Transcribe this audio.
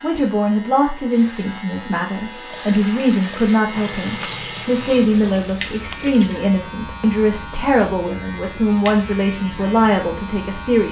Winterbourne had lost his instinct in this matter, and his reason could not help him. Miss Daisy Miller looked extremely innocent. Dangerous, terrible women with whom one's relations were liable to take a serious